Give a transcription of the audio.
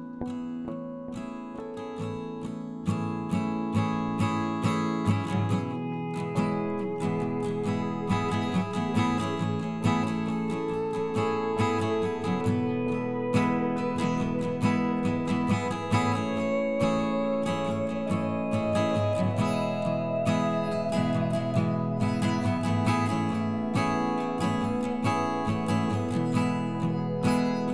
(no speech)